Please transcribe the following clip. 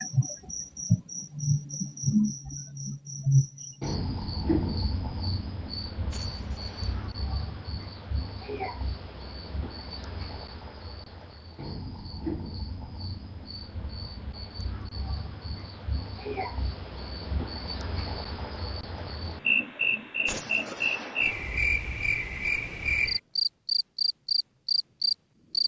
(no speech)